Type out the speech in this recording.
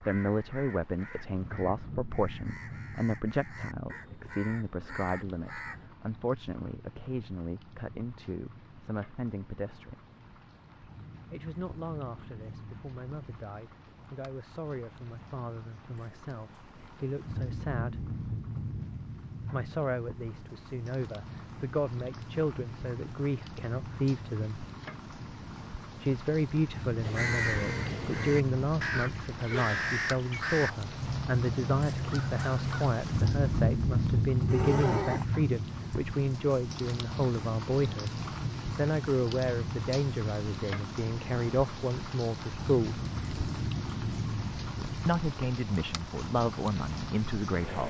their military weapons attain colossal proportions, and their projectiles, exceeding the prescribed limit, unfortunately occasionally cut in two some offending pedestrian. It was not long after this before my mother died, and I was sorrier for my father than for myself, he looked so sad. My sorrow at least was soon over, for God makes children so that grief cannot cleave to them. She is very beautiful in my memory, but during the last months of her life we seldom saw her, and the desire to keep the house quiet for her sake must have been the beginning of that freedom which we enjoyed during the whole of our boyhood. Then I grew aware of the danger I was in of being carried off once more to school. Not had gained admission for love or money into the great hall.